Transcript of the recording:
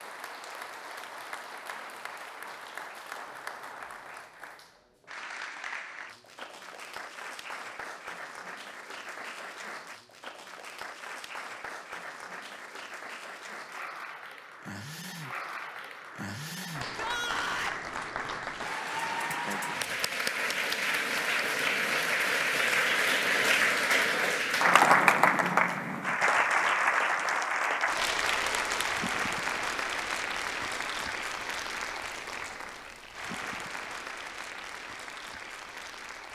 (no speech)